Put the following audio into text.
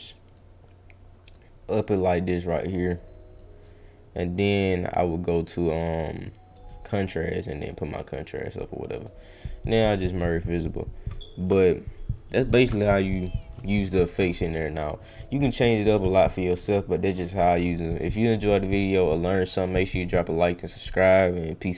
up it like this right here, and then I would go to contrast and then put my contrast up or whatever. Now I just merge visible. But that's basically how you use the effects in there. Now you can change it up a lot for yourself, but that's just how I use it. If you enjoyed the video or learned something, make sure you drop a like and subscribe, and peace.